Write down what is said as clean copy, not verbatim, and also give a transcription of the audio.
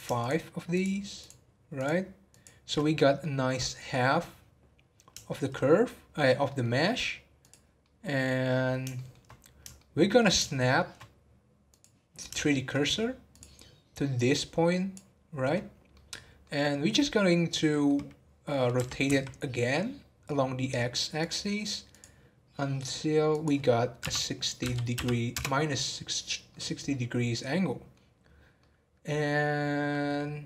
5 of these, right? So we got a nice half of the curve, of the mesh, and we're gonna snap the 3D cursor to this point, right? And we're just going to rotate it again along the x-axis until we got a minus 60 degrees angle. And